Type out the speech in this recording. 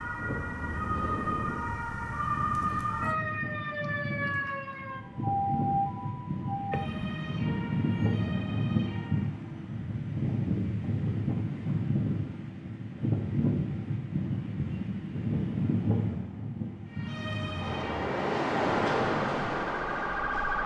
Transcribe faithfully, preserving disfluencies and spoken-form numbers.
(no speech)